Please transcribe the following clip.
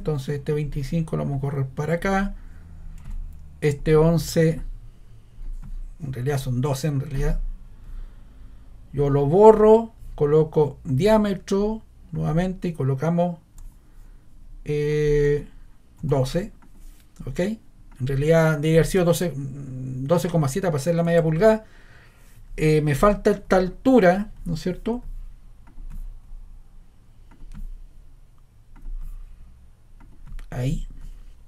Entonces este 25 lo vamos a correr para acá. Este 11, en realidad son 12 en realidad. Yo lo borro, coloco diámetro nuevamente y colocamos 12. Ok, en realidad debe haber sido 12,7 para hacer la media pulgada. Me falta esta altura, ¿no es cierto? Ahí.